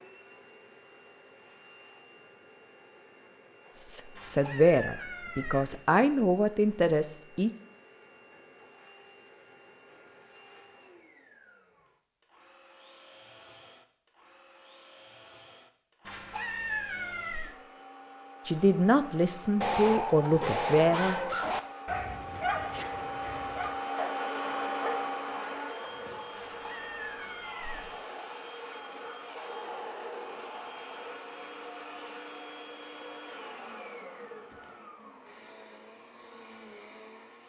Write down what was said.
said Vera, because I know what interests each. She did not listen to or look at Vera.